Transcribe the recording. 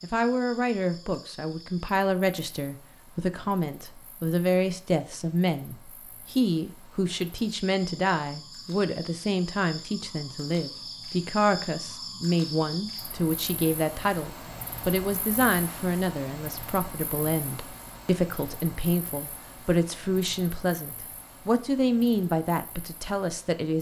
If I were a writer of books, I would compile a register with a comment of the various deaths of men. He who should teach men to die would at the same time teach them to live. Dicarchus made one, to which he gave that title, but it was designed for another and less profitable end. Difficult and painful, but its fruition pleasant. What do they mean by that but to tell us that it is